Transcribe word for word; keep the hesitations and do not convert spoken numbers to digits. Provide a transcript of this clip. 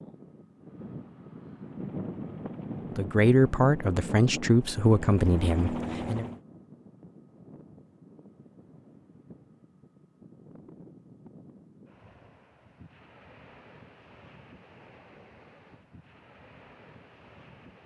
the greater part of the French troops who accompanied him. And